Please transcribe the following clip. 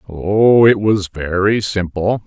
Oh, it was very simple.